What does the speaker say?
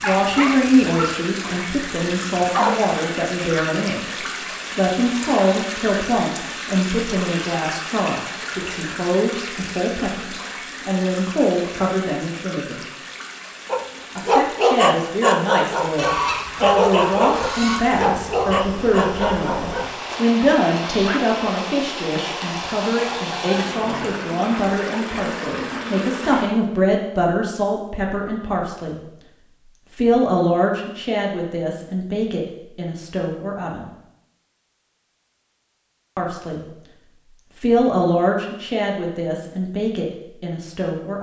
Wash and drain the oysters and cook them in salted water that will bear an egg. Let them scald till plump and put them in a glass jar with some cloves and whole peppers, and when cold cover them with vinegar. A fat shad is very nice boiled, although rump and bass are preferred generally. When done, take it up on a fish dish and cover it with egg sauce or drawn butter and parsley. Make a stuffing of bread, butter, salt, pepper, and parsley. Fill a large shad with this and bake it in a stove or oven. Parsley. Fill a large shad with this and bake it in a stove or